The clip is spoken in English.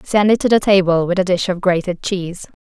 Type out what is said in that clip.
Send it to the table with a dish of grated cheese.